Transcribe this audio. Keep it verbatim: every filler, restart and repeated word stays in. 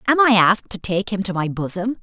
Am I asked to take him to my bosom?